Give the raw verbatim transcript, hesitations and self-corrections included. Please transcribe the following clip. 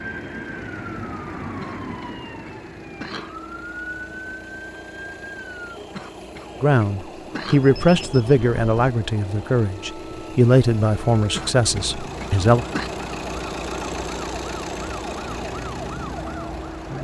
Ground, he repressed the vigor and alacrity of their courage, elated by former successes. His eloquence